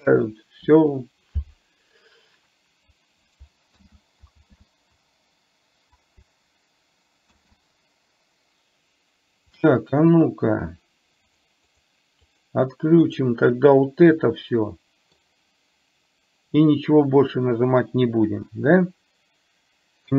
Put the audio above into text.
Все. Так, а ну-ка. Отключим тогда вот это все. И ничего больше нажимать не будем, да?